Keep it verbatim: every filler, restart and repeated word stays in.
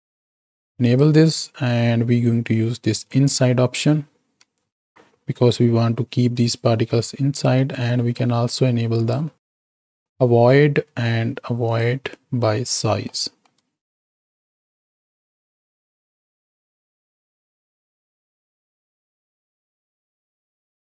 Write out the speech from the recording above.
enable this, and we're going to use this inside option because we want to keep these particles inside. And we can also enable them avoid and avoid by size.